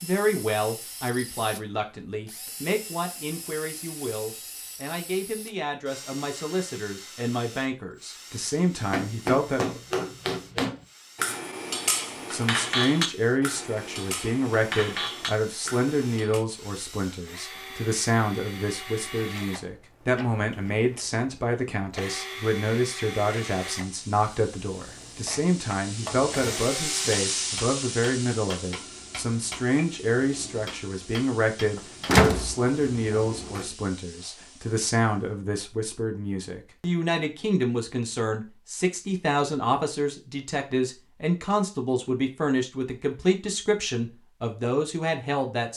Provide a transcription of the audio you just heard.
"Very well," I replied reluctantly. "Make what inquiries you will." And I gave him the address of my solicitors and my bankers. At the same time, he felt that some strange airy structure was being erected out of slender needles or splinters, to the sound of this whispered music. That moment, a maid sent by the Countess, who had noticed her daughter's absence, knocked at the door. At the same time, he felt that above his face, above the very middle of it, some strange airy structure was being erected out of slender needles or splinters, to the sound of this whispered music. The United Kingdom was concerned. 60,000 officers, detectives, and constables would be furnished with a complete description of those who had held that